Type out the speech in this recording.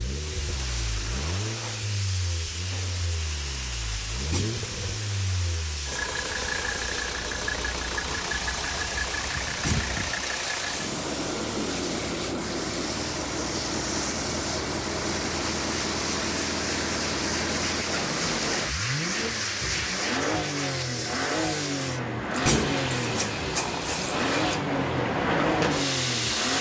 (no speech)